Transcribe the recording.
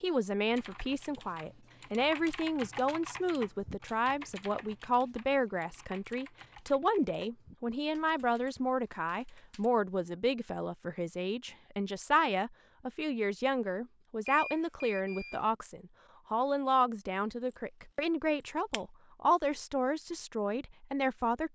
He was a man for peace and quiet, and everything was going smooth with the tribes of what we called the Bear Grass country, till one day, when he and my brothers Mordecai Mord was a big fellow for his age, and Josiah, a few years younger, was out in the clearin' with the oxen, haulin' logs down to the crick. They were in great trouble, all their stores destroyed, and their father